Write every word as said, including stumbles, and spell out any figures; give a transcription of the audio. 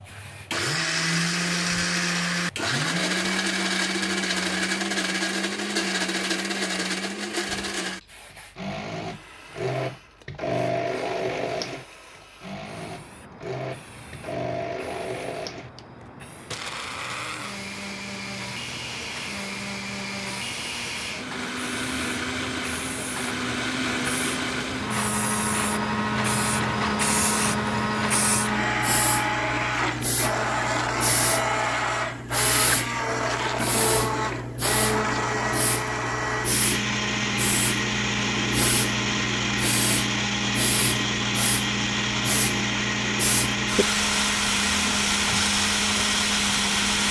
(no speech)